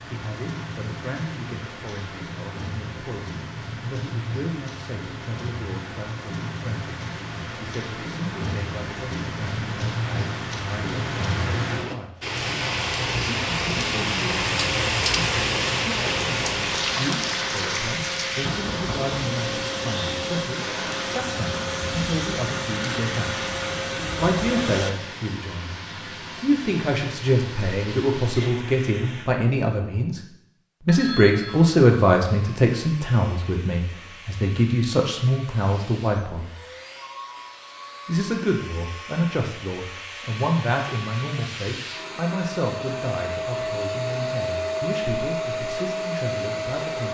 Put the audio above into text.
He had it when the Grand Duke of Florentine told him he had poisoned, and that it was really not safe to travel abroad without talking to Frenchmen. He said that as soon as he came back every Frenchman knows how Mario tried to save his life. They seemed regarding the matter as fine and settled, sat down, and told the other two to get out. "My dear fellow," he rejoined, "do you think I should suggest paying if it were possible to get in by any other means? Mrs. Briggs also advised me to take some towels with me, as they give you such small towels to wipe on. This is a good law and a just law, and one that, in my normal state, I myself would die to uphold and maintain. English people, if assisting travellers about the country